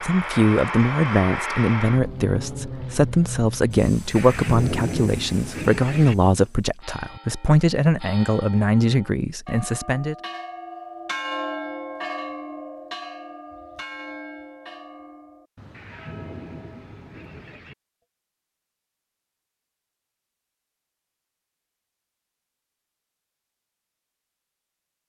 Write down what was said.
Some few of the more advanced and inveterate theorists set themselves again to work upon calculations regarding the laws of projectile, was pointed at an angle of 90 degrees and suspended